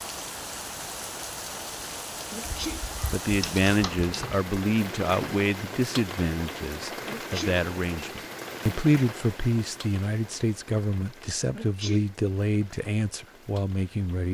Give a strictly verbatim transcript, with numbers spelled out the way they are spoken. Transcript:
But the advantages are believed to outweigh the disadvantages of that arrangement. They pleaded for peace. The United States government deceptively delayed to answer while making ready